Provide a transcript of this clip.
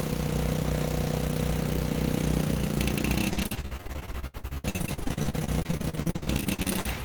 (no speech)